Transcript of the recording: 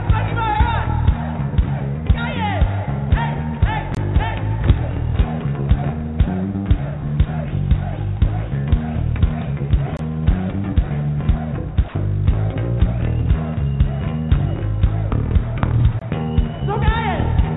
(no speech)